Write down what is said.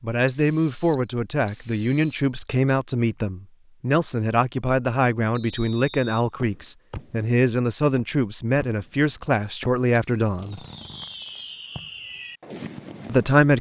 But as they moved forward to attack, the Union troops came out to meet them. Nelson had occupied the high ground between Lick and Owl Creeks, and his and the Southern troops met in a fierce clash shortly after dawn. The time had